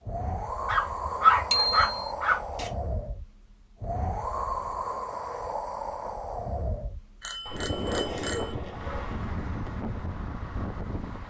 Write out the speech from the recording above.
(no speech)